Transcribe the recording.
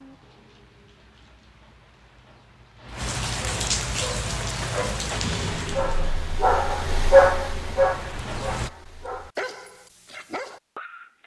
(no speech)